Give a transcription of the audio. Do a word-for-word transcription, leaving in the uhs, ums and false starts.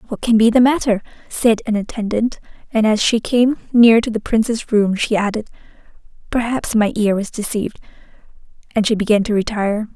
"What can be the matter?" said an attendant, and as she came near to the prince's room, she added, "Perhaps my ear was deceived," and she began to retire.